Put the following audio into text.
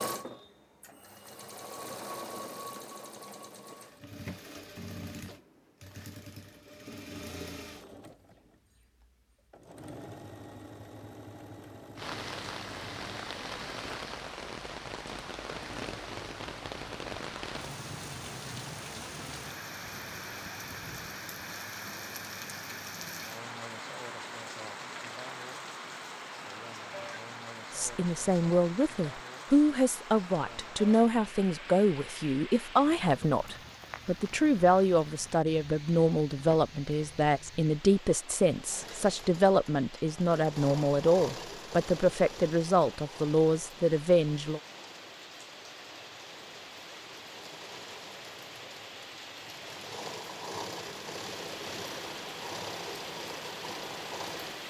In the same world with her. Who has a right to know how things go with you if I have not? But the true value of the study of abnormal development is that, in the deepest sense, such development is not abnormal at all, but the perfected result of the laws that avenge law.